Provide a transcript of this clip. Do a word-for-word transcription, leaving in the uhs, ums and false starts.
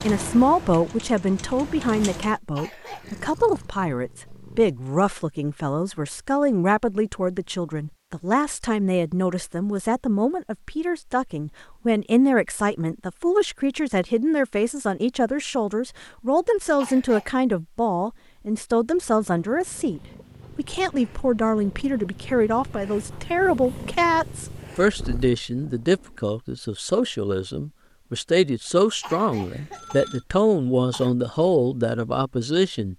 In a small boat which had been towed behind the catboat, a couple of pirates, big, rough-looking fellows, were sculling rapidly toward the children. The last time they had noticed them was at the moment of Peter's ducking, when, in their excitement, the foolish creatures had hidden their faces on each other's shoulders, rolled themselves into a kind of ball, and stowed themselves under a seat. "We can't leave poor darling Peter to be carried off by those terrible cats." First edition, The Difficulties of Socialism, were stated so strongly that the tone was on the whole that of opposition